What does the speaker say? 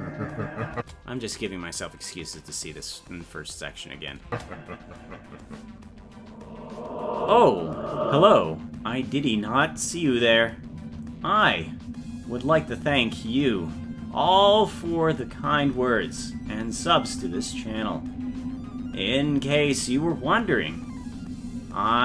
I'm just giving myself excuses to see this in the first section again. Oh, hello. I did not see you there. I would like to thank you all for the kind words and subs to this channel. In case you were wondering,